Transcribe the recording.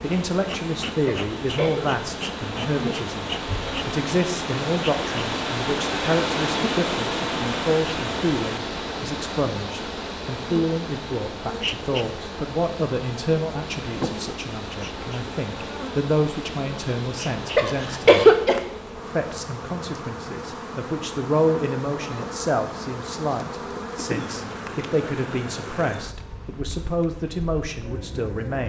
The intellectualist theory is more vast than Herbartism. It exists in all doctrines in which the characteristic difference between thought and feeling is expunged, and feeling is brought back to thought. But what other internal attributes of such an object can I think than those which my internal sense presents to me? Effects and consequences, of which the rôle in emotion itself seems slight, since, if they could have been suppressed, it was supposed that emotion would still remain.